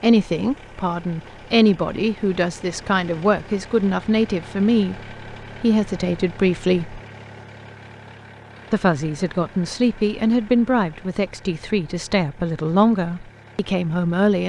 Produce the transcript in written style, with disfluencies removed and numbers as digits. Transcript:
Anything, pardon, anybody who does this kind of work is good enough native for me. He hesitated briefly. The Fuzzies had gotten sleepy and had been bribed with XT3 to stay up a little longer. He came home early